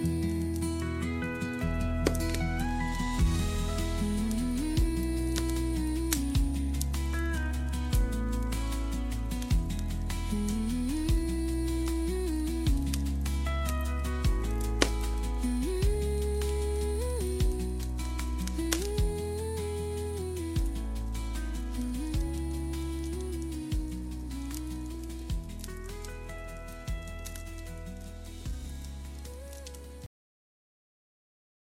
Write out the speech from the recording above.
(no speech)